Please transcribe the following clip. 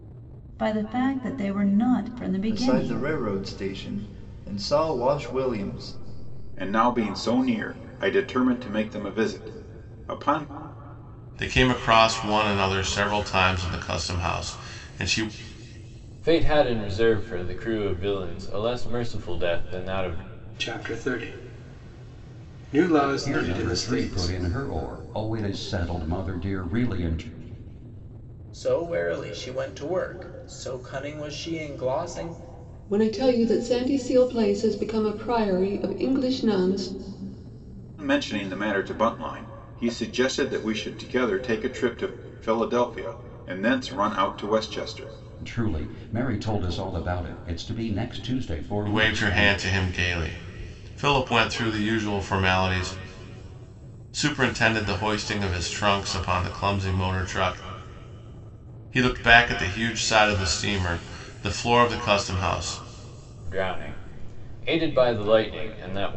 by the fact that they were not from the beginning beside the railroad station, and saw Wash Williams. And now being so near, I determined to make them a visit. They came across one another several times in the custom house, and Fate had in reserve for the crew of villains a less merciful death than that of... Chapter 30. New laws needed in the States. Put in her oar. Oh, it is settled, Mother dear, really. So warily she went to work. So cunning was she in glossing. When I tell you that Sandy Seal Place has become a priory of English nuns... Mentioning the matter to Buntline, he suggested that we should together take a trip to Philadelphia, and thence run out to Westchester. Truly, Mary told us all about it. It's to be next Tuesday for... We waved her hand to him gaily. Philip went through the usual formalities, superintended the hoisting of his trunks upon the clumsy motor truck. He looked back at the huge side of the steamer, the floor of the custom house. Drowning, aided by the lightning and that